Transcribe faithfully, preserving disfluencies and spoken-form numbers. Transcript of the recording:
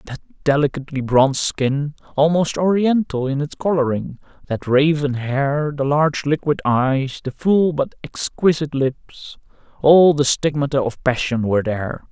that delicately bronzed skin, almost oriental in its coloring, that raven hair, the large liquid eyes, the full but exquisite lips. All the stigmata of passion were there.